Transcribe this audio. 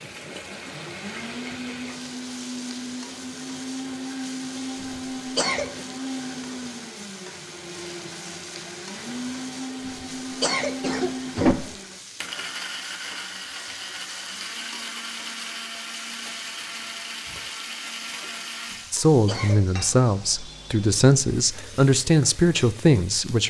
Soul in themselves, through the senses, understand spiritual things which